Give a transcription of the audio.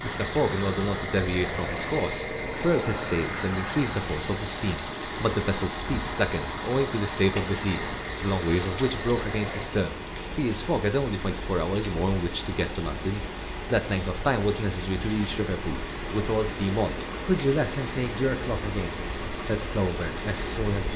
the fog in order not to deviate from his course, furled his sails and increased the force of the steam, but the vessel's speed slackened owing to the state of the sea, the long wave of which broke against the stern. Phileas Fogg had only 24 hours more in which to get to London. That length of time was necessary to reach Liverpool, with all steam on. "Could you let him take your clock again?" said Clover, as soon as